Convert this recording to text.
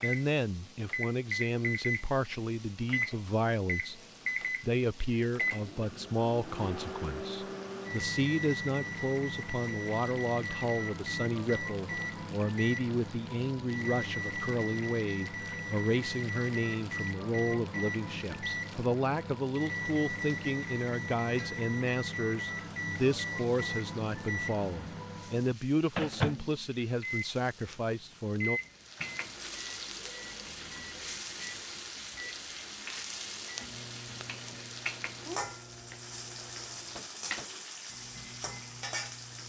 And then, if one examines impartially the deeds of violence, they appear of but small consequence. The sea does not close upon the waterlogged hull with a sunny ripple, or maybe with the angry rush of a curling wave, erasing her name from the roll of living ships. For the lack of a little cool thinking in our guides and masters, this course has not been followed, and the beautiful simplicity has been sacrificed for no